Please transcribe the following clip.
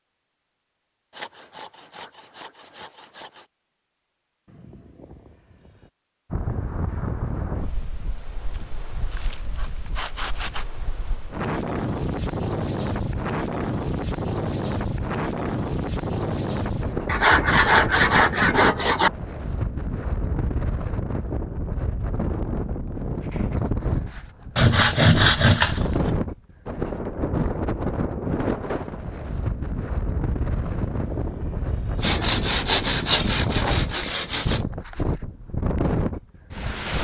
(no speech)